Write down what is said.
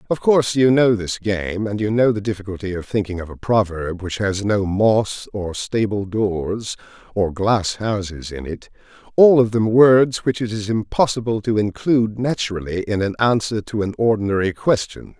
Of course, you know this game, and you know the difficulty of thinking of a proverb which has no moss or stable doors or glass houses in it, all of them words which it is impossible to include naturally in an answer to an ordinary question.